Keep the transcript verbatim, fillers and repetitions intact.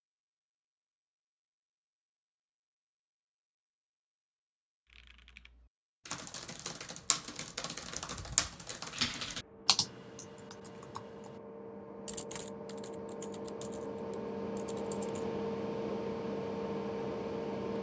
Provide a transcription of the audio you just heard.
(no speech)